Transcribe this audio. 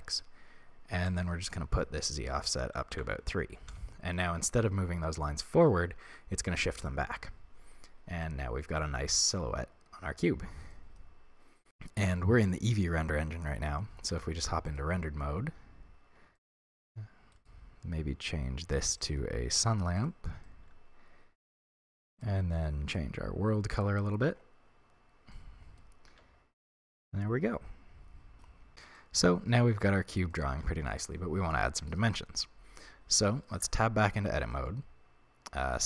And then we're just going to put this Z offset up to about 3. And now instead of moving those lines forward, it's going to shift them back. And now we've got a nice silhouette on our cube. And we're in the Eevee render engine right now. So if we just hop into rendered mode, maybe change this to a sun lamp, and then change our world color a little bit. And there we go. So now we've got our cube drawing pretty nicely, but we want to add some dimensions. So let's tab back into edit mode,